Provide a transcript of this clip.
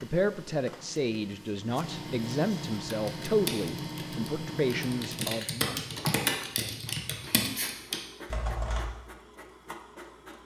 The peripatetic sage does not exempt himself totally from perturbations of